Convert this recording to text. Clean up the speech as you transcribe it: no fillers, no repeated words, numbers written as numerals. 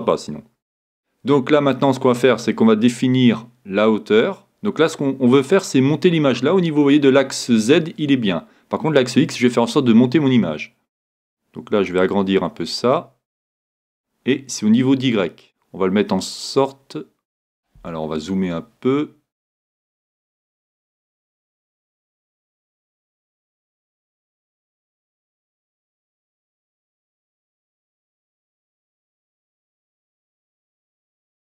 pas sinon. Donc là maintenant ce qu'on va faire, c'est qu'on va définir la hauteur. Donc là ce qu'on veut faire, c'est monter l'image. Là au niveau, vous voyez, de l'axe Z, il est bien. Par contre l'axe X, je vais faire en sorte de monter mon image. Donc là je vais agrandir un peu ça. Et c'est au niveau d'Y. On va le mettre en sorte... Alors on va zoomer un peu.